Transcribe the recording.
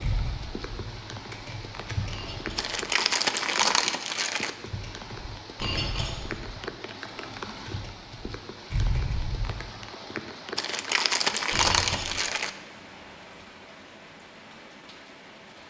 (no speech)